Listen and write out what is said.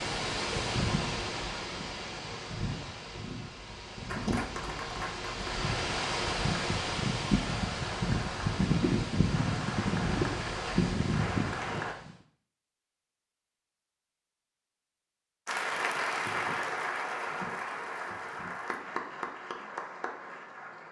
(no speech)